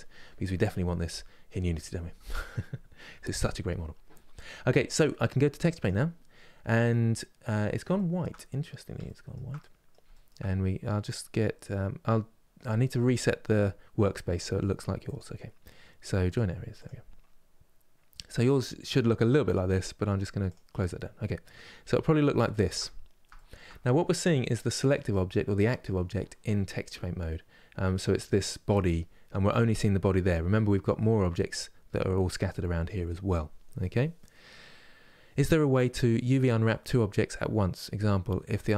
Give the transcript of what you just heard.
project, because we definitely want this in Unity, don't we? It's such a great model. Okay, so I can go to text pane now, and it's gone white. Interestingly, it's gone white. And I'll just get, I need to reset the workspace so it looks like yours. Okay, so join areas, there we go. So yours should look a little bit like this, but I'm just going to close that down. Okay, so it'll probably look like this. Now what we're seeing is the selective object, or the active object, in text paint mode. So it's this body, and we're only seeing the body there. Remember, we've got more objects that are all scattered around here as well. Okay. Is there a way to UV unwrap two objects at once? Example, if the